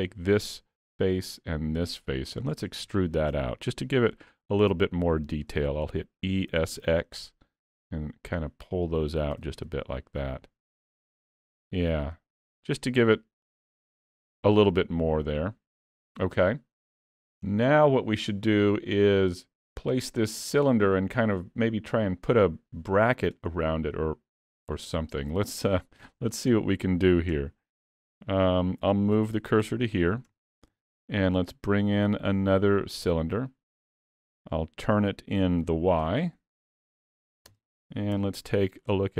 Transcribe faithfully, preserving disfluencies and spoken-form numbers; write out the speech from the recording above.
take this face and this face, and let's extrude that out just to give it a little bit more detail. I'll hit E S X and kind of pull those out just a bit like that. Yeah, just to give it a little bit more there. Okay. Now what we should do is place this cylinder and kind of maybe try and put a bracket around it or or something. Let's uh, let's see what we can do here. Um, I'll move the cursor to here, and let's bring in another cylinder. I'll turn it in the Y, and let's take a look